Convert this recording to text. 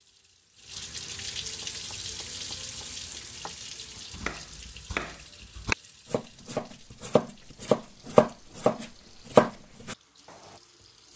(no speech)